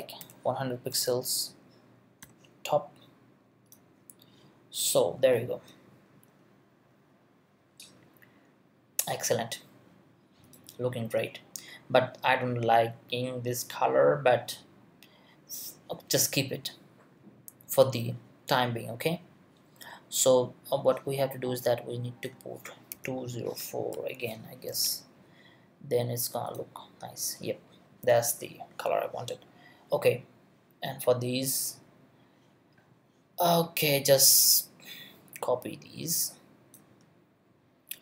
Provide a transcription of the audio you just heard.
100 pixels top. So there you go. Excellent, looking great. But I don't liking this color, but just keep it for the time being. Okay, so what we have to do is that we need to put 204 again, I guess, then it's gonna look nice. Yep, that's the color I wanted. Okay, and for these, okay, just copy these